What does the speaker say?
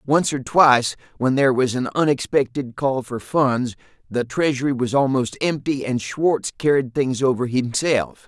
Once or twice, when there was an unexpected call for funds, the treasury was almost empty and Schwartz carried things over himself.